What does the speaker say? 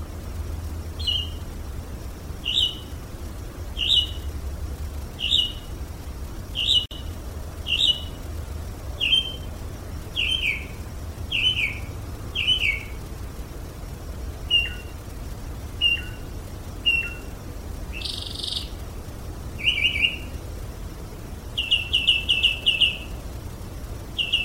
(no speech)